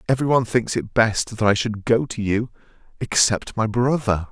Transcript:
Everyone thinks it best that I should go to you, except my brother.